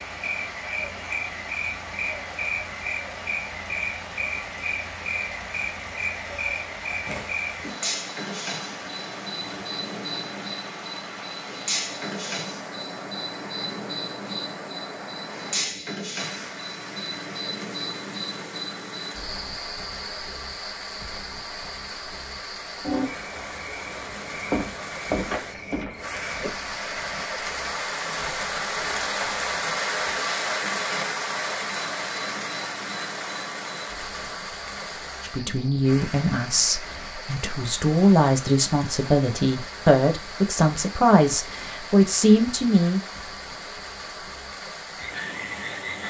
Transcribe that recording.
Between you and us, at whose door lies the responsibility, heard with some surprise, for it seemed to me